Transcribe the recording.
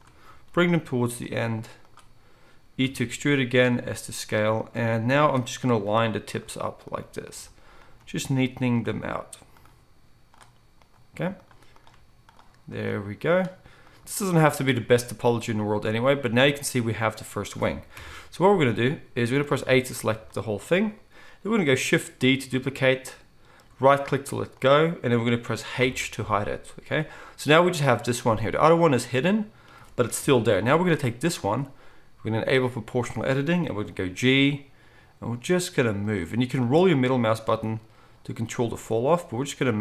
bring them towards the end, E to extrude again, S to scale, and now I'm just going to line the tips up like this, just neatening them out. Okay, there we go. This doesn't have to be the best topology in the world anyway, but now you can see we have the first wing. So what we're going to do is we're going to press A to select the whole thing. Then we're going to go Shift D to duplicate, right click to let go, and then we're going to press H to hide it. Okay, so now we just have this one here. The other one is hidden, but it's still there. Now we're going to take this one, we're going to enable proportional editing, and we're going to go G, and we're just going to move. And you can roll your middle mouse button to control the fall off, but we're just going to